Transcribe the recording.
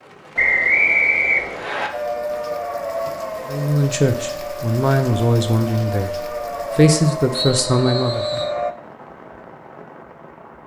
In church, my mind was always wandering there. Faces that first saw my mother.